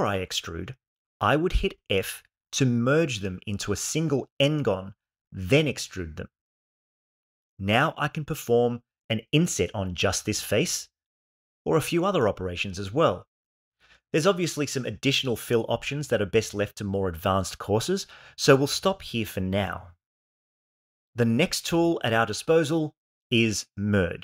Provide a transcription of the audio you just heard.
I extrude, I would hit F to merge them into a single n-gon, then extrude them. Now I can perform an inset on just this face, or a few other operations as well. There's obviously some additional fill options that are best left to more advanced courses, so we'll stop here for now. The next tool at our disposal is Merge.